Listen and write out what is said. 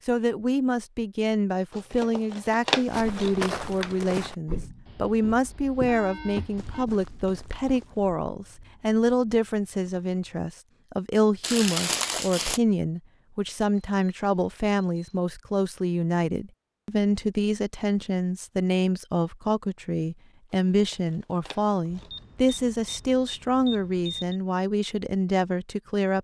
So that we must begin by fulfilling exactly our duties toward relations. But we must beware of making public those petty quarrels and little differences of interest, of ill humor or opinion, which sometimes trouble families most closely united. Given to these attentions the names of coquetry, ambition, or folly. This is a still stronger reason why we should endeavor to clear up